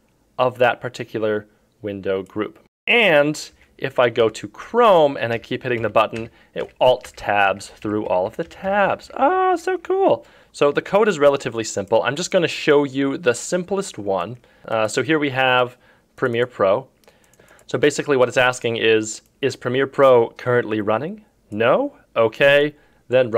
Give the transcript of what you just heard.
of that particular window group. And if I go to Chrome and I keep hitting the button, it Alt tabs through all of the tabs. Oh, so cool. So the code is relatively simple. I'm just going to show you the simplest one. So here we have Premiere Pro. So basically what it's asking is Premiere Pro currently running? No? Okay, then run.